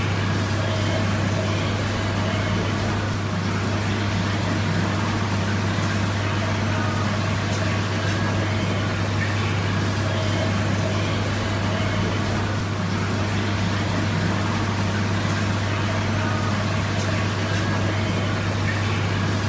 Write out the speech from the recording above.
(no speech)